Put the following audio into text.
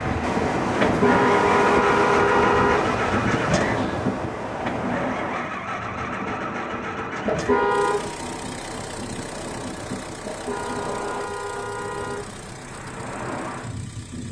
(no speech)